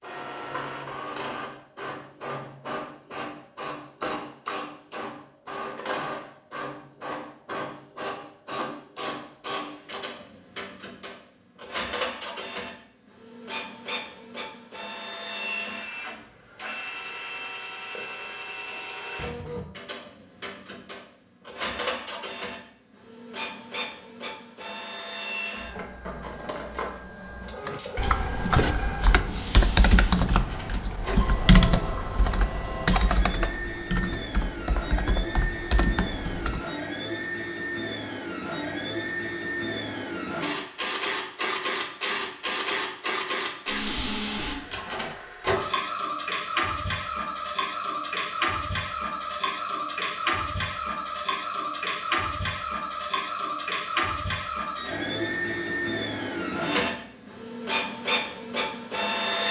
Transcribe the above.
(no speech)